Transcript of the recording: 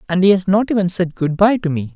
And he has not even said goodbye to me.